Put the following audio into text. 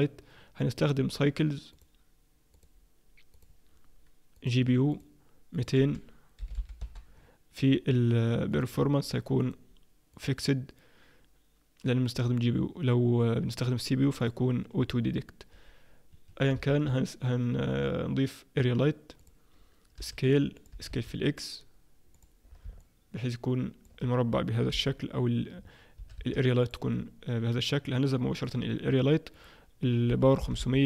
هنستخدم سايكلز جي بي يو 200. في البرفورمانس هيكون فيكسد لان بنستخدم جي بي يو، لو بنستخدم سي بي يو فهيكون اوتو ديتكت. ايا كان هنضيف اريا لايت سكيل في الاكس بحيث يكون المربع بهذا الشكل او الاريا لايت تكون بهذا الشكل. هنذهب مباشرة الى الاريا لايت، الباور 500